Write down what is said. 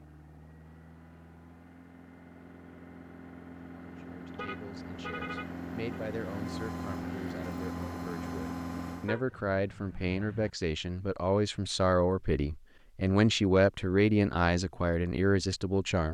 Tables and chairs, made by their own serf carpenters out of their own birch wood. Never cried from pain or vexation, but always from sorrow or pity, and when she wept, her radiant eyes acquired an irresistible charm.